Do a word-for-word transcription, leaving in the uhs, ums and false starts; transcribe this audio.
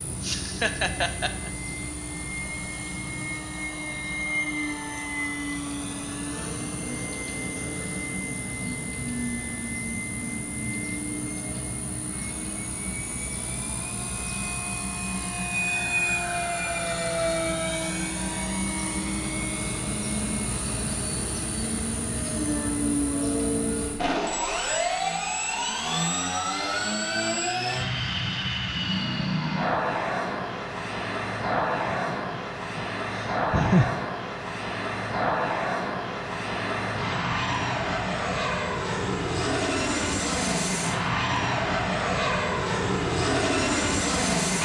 (no speech)